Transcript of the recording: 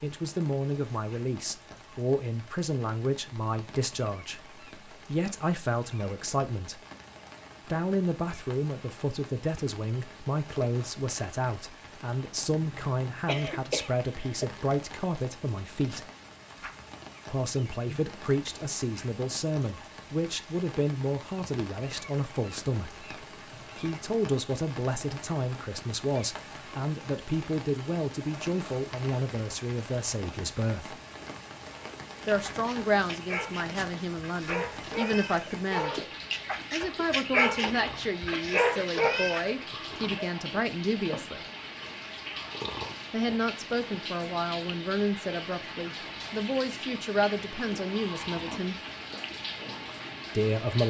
It was the morning of my release, or in prison language, my discharge. Yet I felt no excitement. Down in the bathroom at the foot of the debtor's wing, my clothes were set out, and some kind hand had spread a piece of bright carpet for my feet. Parson Playford preached a seasonable sermon, which would have been more heartily relished on a full stomach. He told us what a blessed time Christmas was, and that people did well to be joyful on the anniversary of their Saviour's birth. There are strong grounds against my having him in London, even if I could manage it. As if I were going to lecture you, you silly boy. He began to brighten dubiously. They had not spoken for a while when Vernon said abruptly, "The boy's future rather depends on you, Miss Middleton." Dear of